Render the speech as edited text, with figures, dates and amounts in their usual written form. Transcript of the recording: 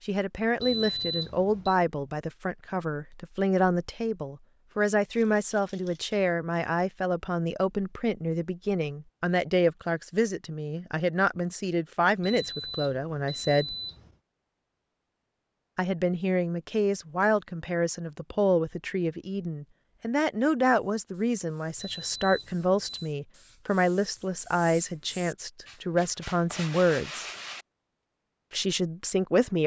She had apparently lifted an old Bible by the front cover to fling it on the table, for as I threw myself into a chair, my eye fell upon the open print near the beginning. On that day of Clark's visit to me, I had not been seated 5 minutes with Clodagh when I said, I had been hearing Mackay's wild comparison of the pole with the tree of Eden, and that no doubt was the reason why such a start convulsed me, for my listless eyes had chanced to rest upon some words. She should sink with me